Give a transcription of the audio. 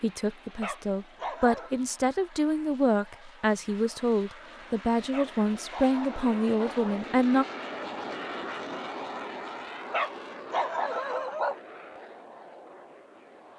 He took the pestle, but instead of doing the work as he was told, the badger at once sprang upon the old woman and knocked.